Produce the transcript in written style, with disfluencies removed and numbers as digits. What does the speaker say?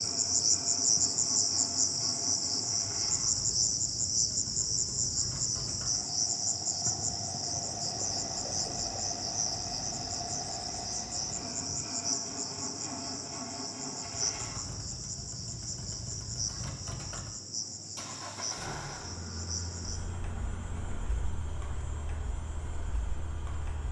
(no speech)